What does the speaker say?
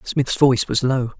Smith's voice was low.